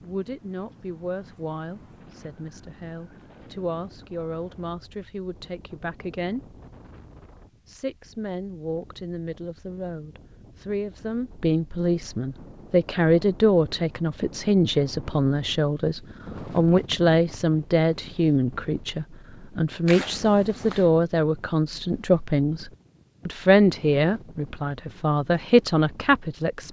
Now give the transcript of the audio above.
"Would it not be worth while," said Mr. Hale, "to ask your old master if he would take you back again?" 6 men walked in the middle of the road, 3 of them being policemen. They carried a door taken off its hinges upon their shoulders, on which lay some dead human creature, and from each side of the door there were constant droppings. "Good friend here," replied her father, "hit on a capital experiment.